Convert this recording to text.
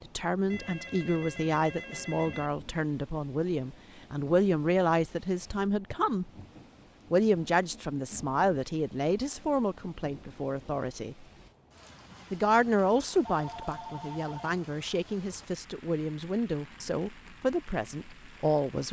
Determined and eager was the eye that the small girl turned upon William, and William realized that his time had come. William judged from the smile that he had laid his formal complaint before authority. The gardener also bounced back with a yell of anger, shaking his fist at William's window. So, for the present, all was